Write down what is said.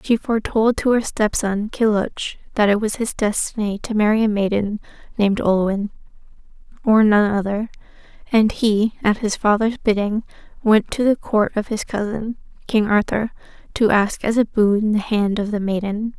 She foretold to her stepson, Kilhuch, that it was his destiny to marry a maiden named Olwen, or none other, and he, at his father's bidding, went to the court of his cousin, King Arthur, to ask as a boon the hand of the maiden.